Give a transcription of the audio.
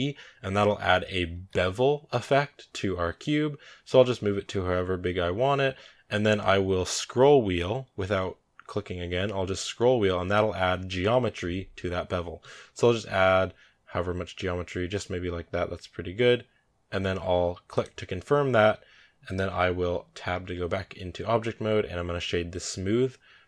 and that'll add a bevel effect to our cube. So I'll just move it to however big I want it, and then I will scroll wheel without clicking again. I'll just scroll wheel, and that'll add geometry to that bevel. So I'll just add however much geometry, just maybe like that. That's pretty good. And then I'll click to confirm that, and then I will tab to go back into object mode, and I'm going to shade this smooth.